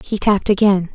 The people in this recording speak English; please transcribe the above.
He tapped again.